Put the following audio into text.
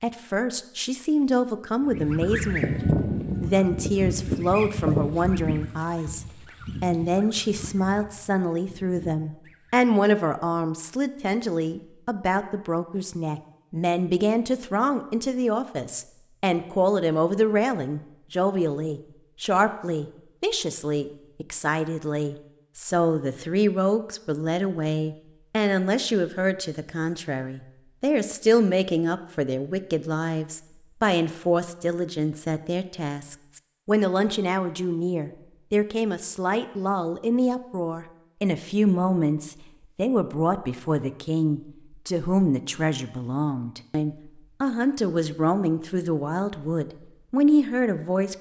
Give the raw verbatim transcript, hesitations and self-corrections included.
At first she seemed overcome with amazement. Then tears flowed from her wondering eyes, and then she smiled sunnily through them, and one of her arms slid tenderly about the broker's neck. Men began to throng into the office and call at him over the railing, jovially, sharply, viciously, excitedly. So the three rogues were led away, and unless you have heard to the contrary, they are still making up for their wicked lives by enforced diligence at their tasks. When the luncheon hour drew near, there came a slight lull in the uproar. In a few moments they were brought before the king, to whom the treasure belonged. A hunter was roaming through the wild wood when he heard a voice